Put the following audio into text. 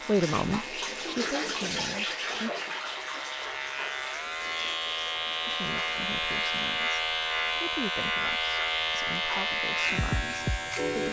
Wait a moment. She thinks looking up from her piercing eyes. What do you think of us? This improbable surmise.